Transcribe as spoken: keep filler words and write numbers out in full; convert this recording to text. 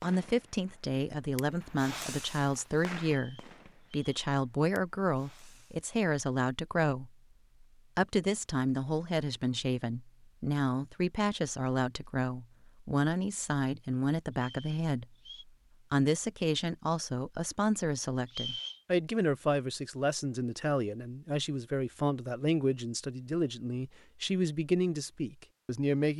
On the fifteenth day of the eleventh month of the child's third year, be the child boy or girl, its hair is allowed to grow. Up to this time, the whole head has been shaven. Now, three patches are allowed to grow, one on each side and one at the back of the head. On this occasion, also, a sponsor is selected. I had given her five or six lessons in Italian, and as she was very fond of that language and studied diligently, she was beginning to speak. It was near making